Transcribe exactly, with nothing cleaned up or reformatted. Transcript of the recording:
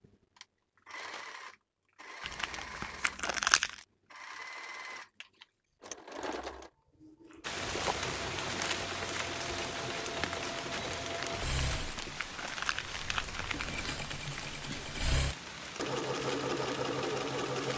(no speech)